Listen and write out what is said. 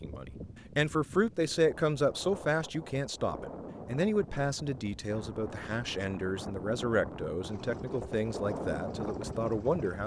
money. And for fruit, they say it comes up so fast you can't stop it. And then he would pass into details about the hash enders and the resurrectos and technical things like that, till it was thought a wonder how